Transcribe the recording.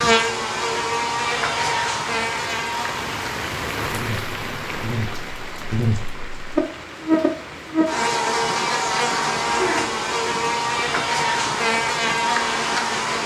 (no speech)